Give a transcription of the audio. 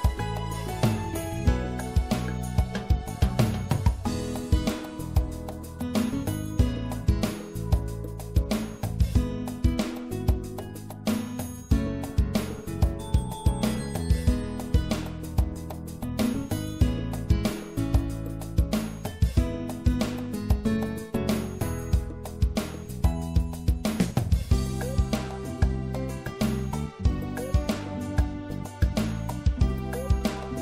(no speech)